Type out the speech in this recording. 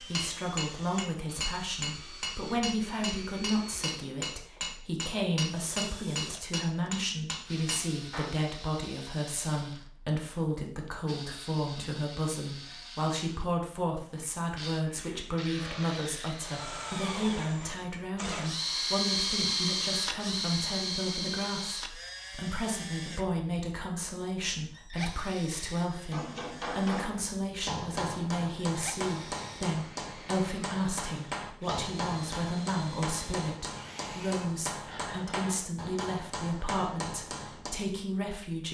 He struggled long with his passion, but when he found he could not subdue it, he came a suppliant to her mansion. He received the dead body of her son, and folded the cold form to her bosom, while she poured forth the sad words which bereaved mothers utter. With a hayband tied round him, one would think he had just come from turning over the grass. And presently the boy made a consolation and praise to Elphin, and the consolation was as you may here see. Then Elphin asked him what he was, whether man or spirit, rose, and instantly left the apartment, taking refuge